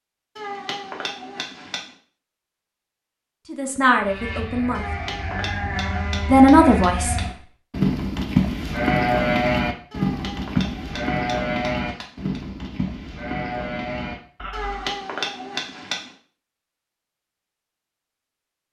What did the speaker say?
To this narrative with open mouth. Then another voice.